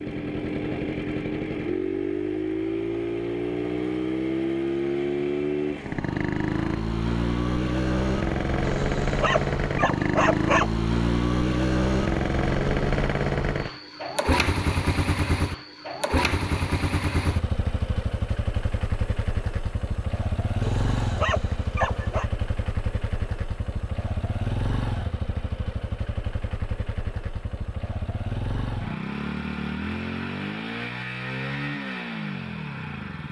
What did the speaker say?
(no speech)